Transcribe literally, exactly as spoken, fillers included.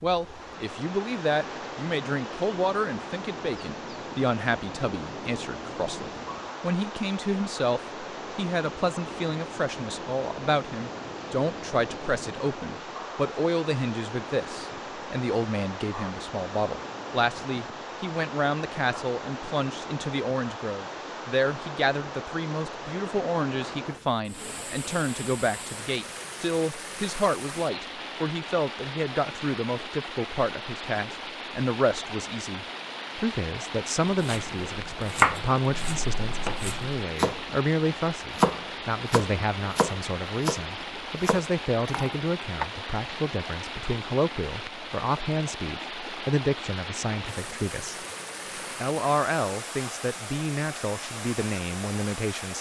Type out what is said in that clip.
Well, if you believe that, you may drink cold water and think it bacon, the unhappy Tubby answered crossly. When he came to himself, he had a pleasant feeling of freshness all about him. Don't try to press it open, but oil the hinges with this, and the old man gave him a small bottle. Lastly, he went round the castle and plunged into the orange grove. There he gathered the three most beautiful oranges he could find, and turned to go back to the gate. Still, his heart was light, for he felt that he had got through the most difficult part of his task, and the rest was easy. Truth is that some of the niceties of expression upon which insistence is occasionally laid are merely fussy, not because they have not some sort of reason, but because they fail to take into account the practical difference between colloquial or offhand speech and the diction of a scientific treatise. L R L thinks that Be Natural should be the name when the notation